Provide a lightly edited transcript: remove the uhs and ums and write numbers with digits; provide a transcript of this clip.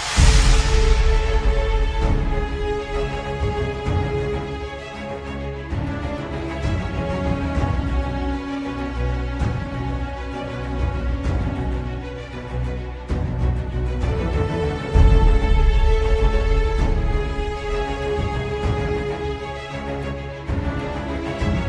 (no speech)